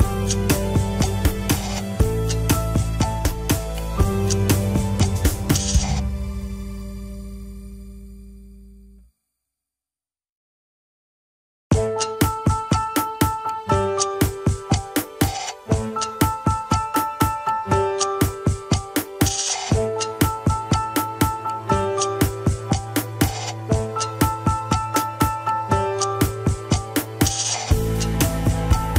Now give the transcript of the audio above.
(no speech)